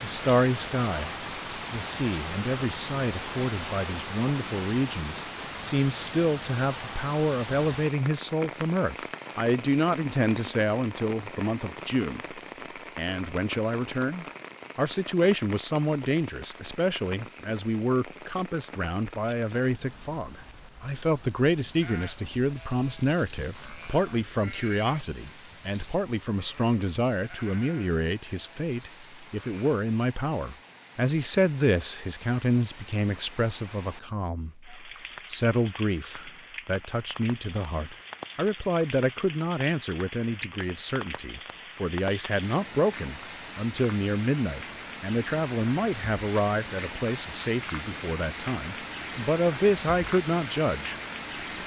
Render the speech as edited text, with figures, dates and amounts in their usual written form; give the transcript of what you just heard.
The starry sky, the sea, and every sight afforded by these wonderful regions seems still to have the power of elevating his soul from earth. I do not intend to sail until the month of June. And when shall I return? Our situation was somewhat dangerous, especially as we were compassed round by a very thick fog. I felt the greatest eagerness to hear the promised narrative, partly from curiosity, and partly from a strong desire to ameliorate his fate if it were in my power. As he said this, his countenance became expressive of a calm, settled grief that touched me to the heart. I replied that I could not answer with any degree of certainty, for the ice had not broken until near midnight, and the traveler might have arrived at a place of safety before that time, but of this I could not judge.